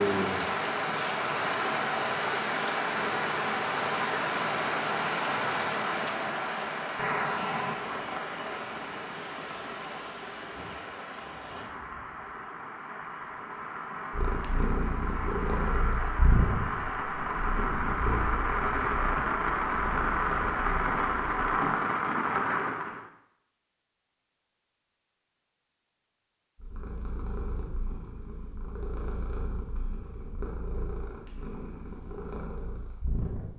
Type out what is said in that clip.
(no speech)